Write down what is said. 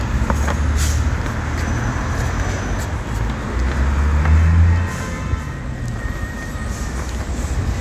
(no speech)